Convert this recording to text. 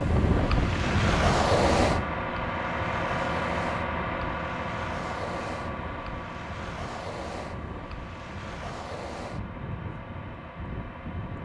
(no speech)